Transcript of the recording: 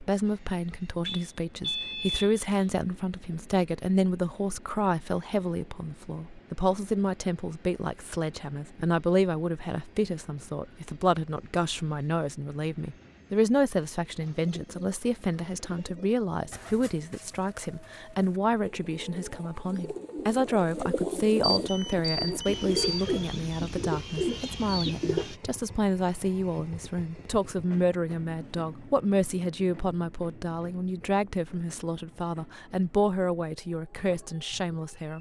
A spasm of pain contorted his features. He threw his hands out in front of him, staggered, and then with a hoarse cry fell heavily upon the floor. The pulses in my temples beat like sledgehammers, and I believe I would have had a fit of some sort if the blood had not gushed from my nose and relieved me. There is no satisfaction in vengeance unless the offender has time to realise who it is that strikes him and why retribution has come upon him. As I drove, I could see old John Ferrier and sweet Lucy looking at me out of the darkness and smiling at me, just as plain as I see you all in this room. Talks of murdering a mad dog. What mercy had you upon my poor darling when you dragged her from her slaughtered father and bore her away to your accursed and shameless harem?